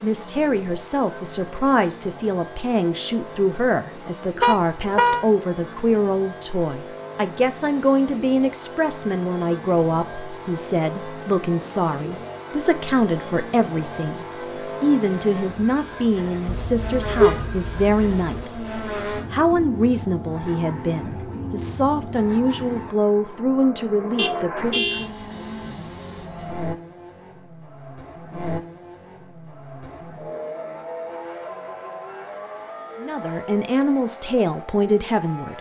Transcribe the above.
Miss Terry herself was surprised to feel a pang shoot through her as the car passed over the queer old toy. "I guess I'm going to be an expressman when I grow up," he said, looking sorry. This accounted for everything, even to his not being in his sister's house this very night. How unreasonable he had been. The soft, unusual glow threw into relief the pretty... Another, an animal's tail pointed heavenward.